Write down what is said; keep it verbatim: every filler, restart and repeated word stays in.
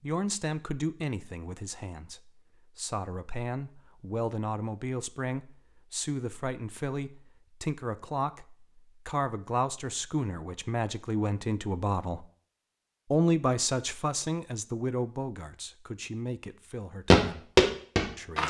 Jornstam could do anything with his hands. Solder a pan, weld an automobile spring, soothe a frightened filly, tinker a clock, carve a Gloucester schooner which magically went into a bottle. Only by such fussing as the widow Bogart's could she make it fill her time.